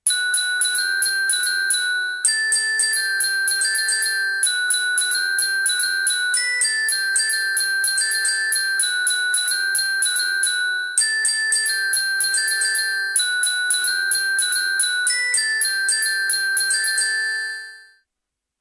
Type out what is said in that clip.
(no speech)